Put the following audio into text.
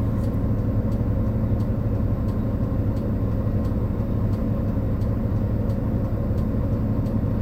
(no speech)